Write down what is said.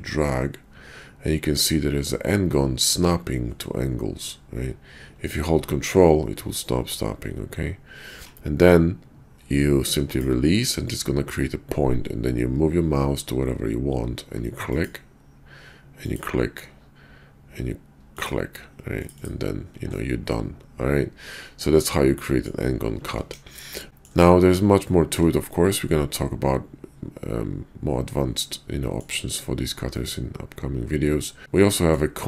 drag, and you can see there is an n-gon snapping to angles, right? If you hold Control, it will stop snapping, okay? And then you simply release, and it's going to create a point, and then you move your mouse to wherever you want, and you click, and you click, and you click, right? And then, you know, you're done, all right? So that's how you create an n-gon cut. Now, there's much more to it, of course. We're going to talk about more advanced, you know, options for these cutters in upcoming videos. We also have a